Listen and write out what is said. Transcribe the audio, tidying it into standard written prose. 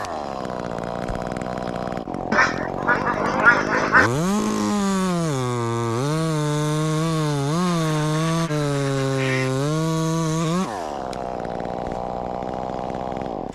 (no speech)